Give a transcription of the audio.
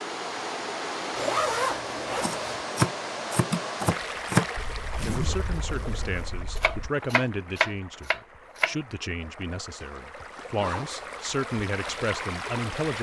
There were certain circumstances which recommended the change to her, should the change be necessary. Florence certainly had expressed an unintelligible